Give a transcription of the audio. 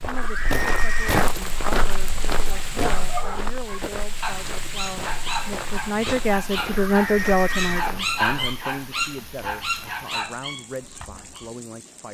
Some of the nearly boiled sprouts of flour mixed with nitric acid to prevent their gelatinizing. And I'm trying to see it better. I saw a round red spot glowing like fire.